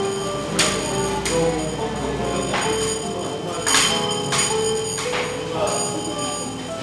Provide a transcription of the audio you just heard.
(no speech)